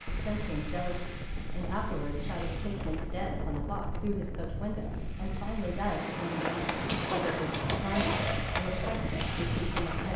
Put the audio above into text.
sensing jealousy, and afterwards tried to take him dead on a box through his coach window, and finally died when his hand was was crushed and received from a